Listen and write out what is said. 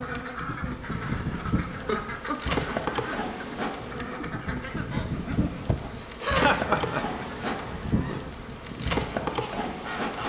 (no speech)